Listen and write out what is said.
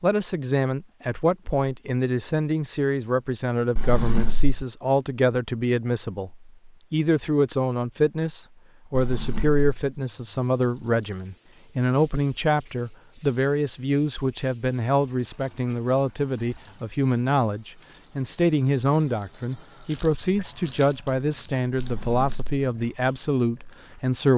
Let us examine at what point in the descending series representative government ceases altogether to be admissible, either through its own unfitness or the superior fitness of some other regimen. In an opening chapter, the various views which have been held respecting the relativity of human knowledge, and stating his own doctrine, he proceeds to judge by this standard the philosophy of the absolute, and Sir